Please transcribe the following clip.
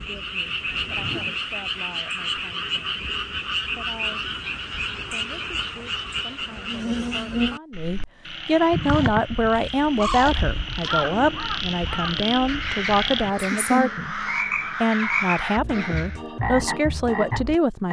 with me, but I had a sad lie at my conscience. Said I, when Mrs. Goose sometimes overburdened upon me, yet I know not where I am without her. I go up, and I come down to walk about in the garden, and not having her, know scarcely what to do with myself.